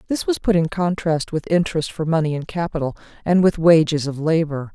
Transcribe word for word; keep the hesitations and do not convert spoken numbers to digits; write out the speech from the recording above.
This was put in contrast with interest for money and capital and with wages of labor.